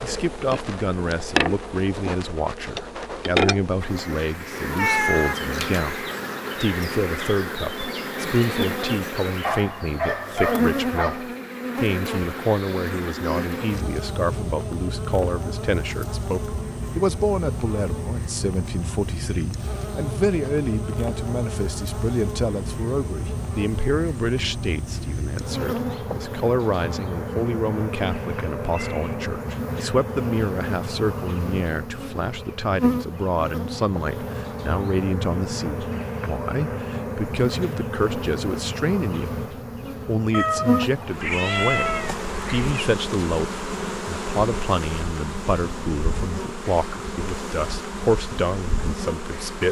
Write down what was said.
He skipped off the gun rest and looked gravely at his watcher, gathering about his legs the loose folds of his gown. Tegan filled a third cup, a spoonful of tea coloring faintly the thick, rich milk. Haines, from the corner where he was knotting easily a scarf about the loose collar of his tennis shirt, spoke. He was born at Palermo in 1743, and very early began to manifest his brilliant talents for roguery. The Imperial British State, Stephen answered, his color rising in the Holy Roman Catholic and Apostolic Church. He swept the mirror a half-circle in the air to flash the tidings abroad in sunlight, now radiant on the sea. Why? Because you have the cursed Jesuit strain in you. Only it's injected the wrong way. Stephen fetched the loaf, a pot of honey, and the butter cooler from the locker filled with dust, coarse dung, and consumptive spit.